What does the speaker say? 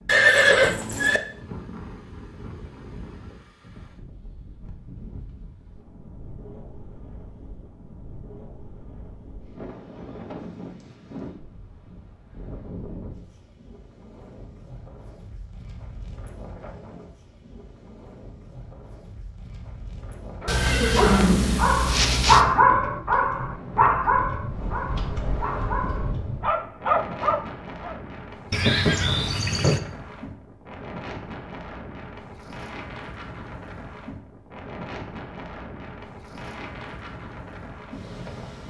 (no speech)